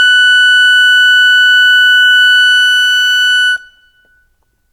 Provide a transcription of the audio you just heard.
(no speech)